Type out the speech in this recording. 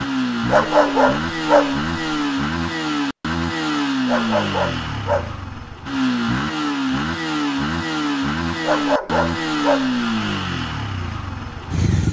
(no speech)